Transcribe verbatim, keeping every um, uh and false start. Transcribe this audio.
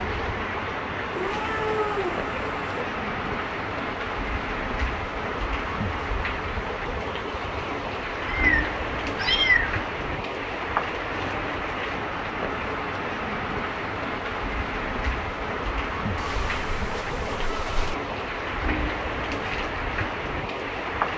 (no speech)